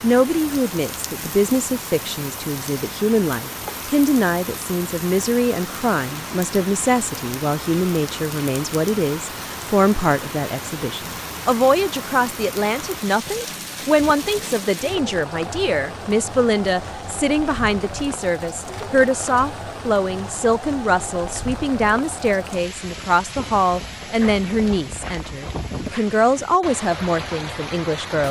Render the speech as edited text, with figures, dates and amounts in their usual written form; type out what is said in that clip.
Nobody who admits that the business of fiction is to exhibit human life can deny that scenes of misery and crime must of necessity, while human nature remains what it is, form part of that exhibition. A voyage across the Atlantic, nothing? When one thinks of the danger, my dear, Miss Belinda, sitting behind the tea service, heard a soft, flowing, silken rustle sweeping down the staircase and across the hall, and then her niece entered. Can girls always have more things than English girls?